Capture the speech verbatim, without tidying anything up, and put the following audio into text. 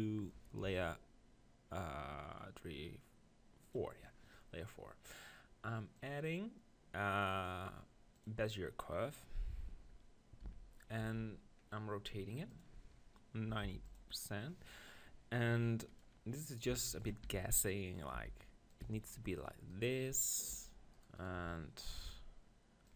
layer uh, three, four, yeah, layer four. I'm adding uh, Bezier curve, and I'm rotating it ninety percent, and this is just a bit guessing, like it needs to be like this, and